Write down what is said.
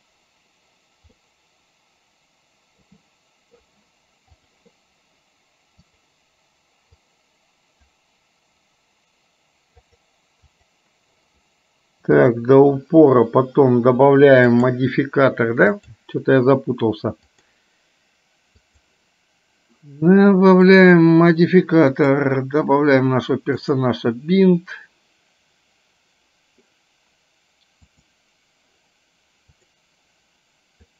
Так, до упора потом добавляем модификатор, да? Что-то я запутался. Добавляем модификатор, добавляем нашего персонажа бинт.